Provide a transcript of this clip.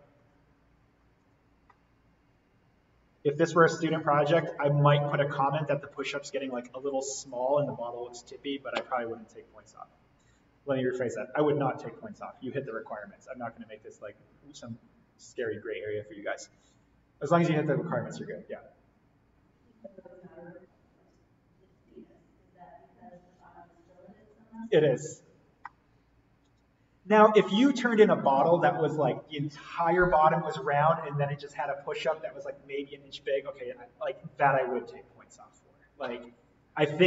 If this were a student project, I might put a comment that the push-up's getting like a little small and the model looks tippy, but I probably wouldn't take points off. Let me rephrase that. I would not take points off. You hit the requirements. I'm not going to make this like some scary gray area for you guys. As long as you hit the requirements, you're good. Yeah. It is. Now, if you turned in a bottle that was like the entire bottom was round and then it just had a push-up that was like maybe an inch big, okay, like that I would take points off for. Like, I think